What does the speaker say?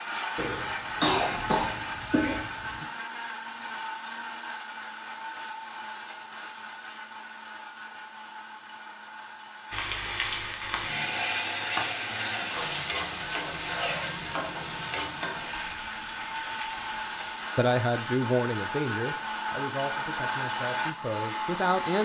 That I had due warning of danger, I resolved to protect myself from foes without